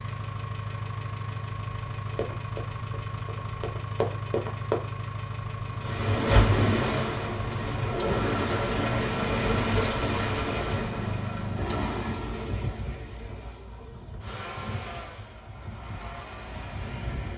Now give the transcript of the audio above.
(no speech)